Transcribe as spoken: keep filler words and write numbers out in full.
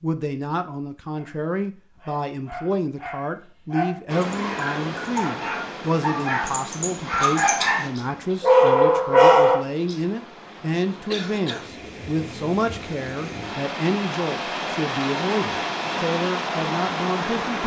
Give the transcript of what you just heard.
Would they not, on the contrary, by employing the cart, leave every item free? Was it impossible to take the mattress on which Herbert was laying in it, and to advance with so much care that any jolt should be avoided? Taylor had not gone fifty